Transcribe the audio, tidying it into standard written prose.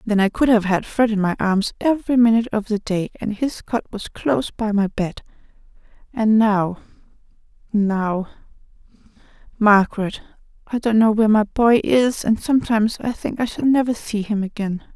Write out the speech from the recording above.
Then I could have had Fred in my arms every minute of the day, and his cot was close by my bed. And now, Margaret, I don't know where my boy is, and sometimes I think I shall never see him again.